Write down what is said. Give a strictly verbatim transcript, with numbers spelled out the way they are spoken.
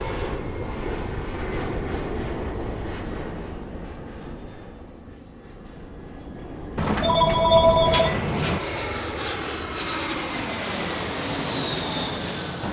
(no speech)